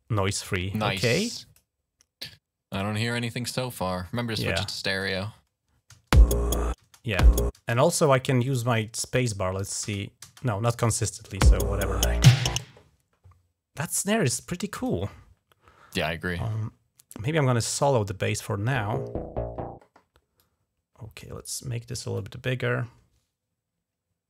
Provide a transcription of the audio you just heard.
Noise free. Nice. Okay. I don't hear anything so far. Remember to switch it to stereo. Yeah. And also I can use my spacebar. Let's see. No, not consistently, so whatever. That snare is pretty cool. Yeah, I agree. Maybe I'm gonna solo the bass for now. Okay, let's make this a little bit bigger.